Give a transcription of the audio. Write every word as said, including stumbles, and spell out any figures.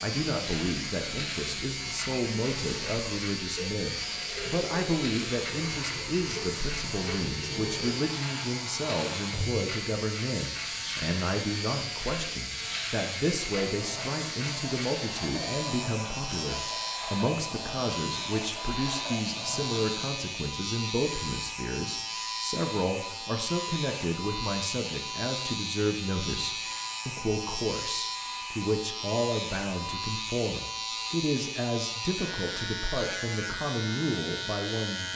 I do not believe that interest is the sole motive of religious men, but I believe that interest is the principal means which religions themselves employ to govern men, and I do not question that this way they strike into the multitude and become popular. Amongst the causes which produce these similar consequences in both hemispheres, several are so connected with my subject as to deserve notice. Equal course, to which all are bound to conform. It is as difficult to depart from the common rule by one's